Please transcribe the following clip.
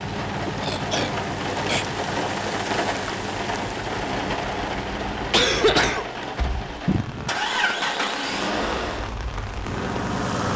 (no speech)